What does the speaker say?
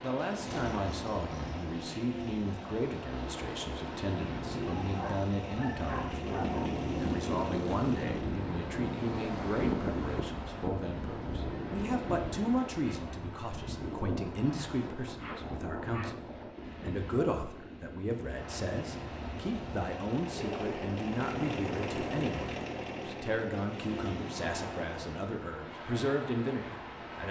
The last time I saw him, he received me with greater demonstrations of tenderness than he had done at any time before, and resolving one day to give me a treat, he made great preparations for that purpose. We have but too much reason to be cautious of acquainting indiscreet persons with our counsel, and a good author that we have read says, "Keep thy own secret and do not reveal it to anyone." Tarragon, cucumber, sassafras, and other herbs, preserved in vinegar,